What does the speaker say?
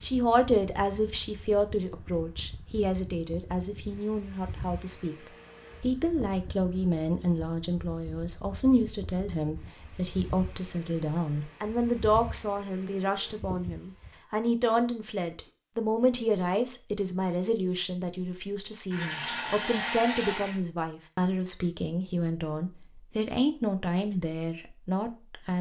She halted as if she feared to approach. He hesitated as if he knew not how to speak. People like clergymen and large employers often used to tell him that he ought to settle down. And when the dogs saw him, they rushed upon him, and he turned and fled. The moment he arrives, it is my resolution that you refuse to see him, or consent to become his wife. Manner of speaking, he went on, there ain't no time there, not